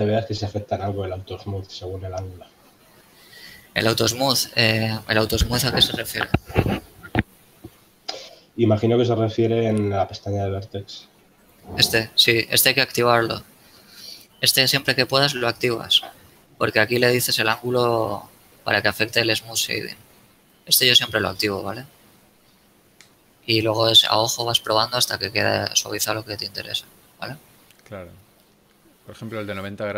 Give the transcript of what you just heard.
veas que se afectan algo el autosmooth según el ángulo. ¿El autosmooth a qué se refiere? Imagino que se refiere en la pestaña de Vertex. Sí, hay que activarlo. Siempre que puedas lo activas, porque aquí le dices el ángulo para que afecte el smooth shading. Yo siempre lo activo, ¿vale? Y luego a ojo vas probando hasta que quede suavizado lo que te interesa, ¿vale? Claro. Por ejemplo, el de 90 grados.